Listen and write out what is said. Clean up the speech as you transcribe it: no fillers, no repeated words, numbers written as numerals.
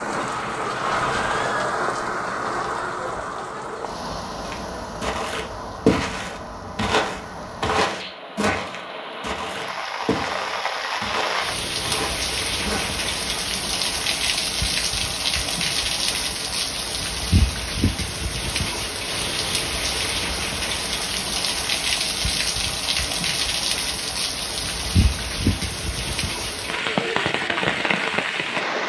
(no speech)